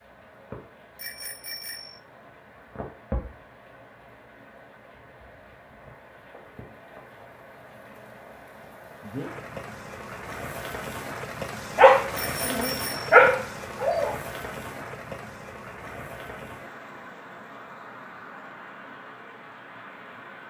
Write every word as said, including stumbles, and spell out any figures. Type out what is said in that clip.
(no speech)